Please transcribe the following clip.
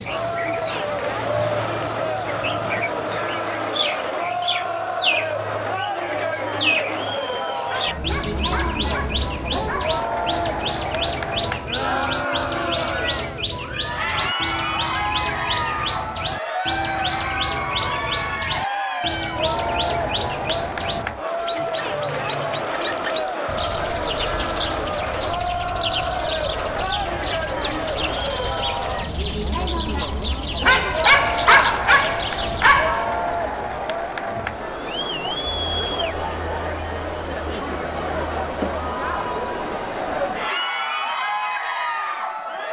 (no speech)